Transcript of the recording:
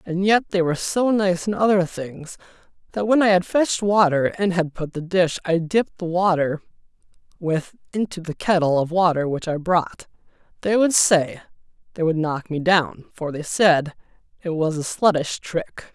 and yet they were so nice in other things that when I had fetched water and had put the dish, I dipped the water into the kettle of water which I brought. They would say they would knock me down, for they said it was a sluttish trick.